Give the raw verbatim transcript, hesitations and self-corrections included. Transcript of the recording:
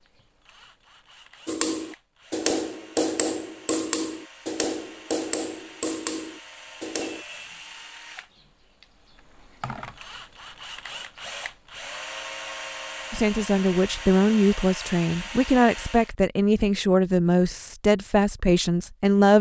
Circumstances under which their own youth was trained, we cannot expect that anything short of the most steadfast patience and love